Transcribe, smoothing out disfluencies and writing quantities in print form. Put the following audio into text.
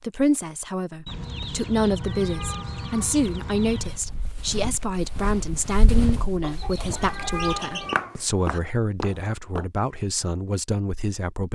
The princess, however, took none of the bidders, and soon I noticed she espied Brandon standing in the corner with his back toward her. Whatsoever Herod did afterward about his son was done with his approbation.